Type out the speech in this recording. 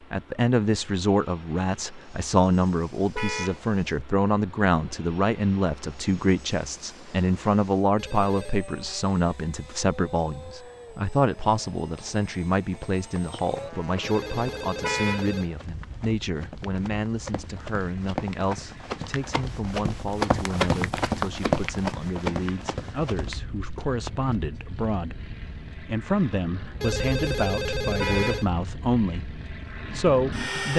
At the end of this resort of rats, I saw a number of old pieces of furniture thrown on the ground to the right and left of 2 great chests, and in front of a large pile of papers sewn up into separate volumes. I thought it possible that a sentry might be placed in the hall, but my short pipe ought to soon rid me of him. Nature, when a man listens to her and nothing else, takes him from one folly to another until she puts him under the leads. Others who corresponded abroad, and from them was handed about by word of mouth only. So